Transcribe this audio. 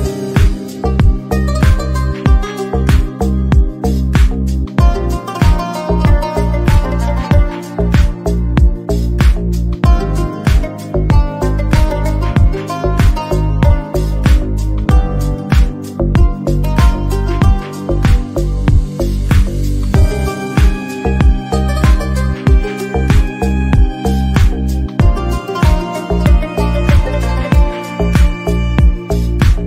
(no speech)